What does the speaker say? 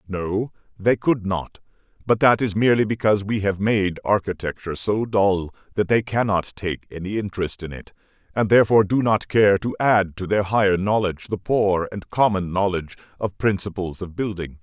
No, they could not, but that is merely because we have made architecture so dull that they cannot take any interest in it, and therefore do not care to add to their higher knowledge the poor and common knowledge of principles of building.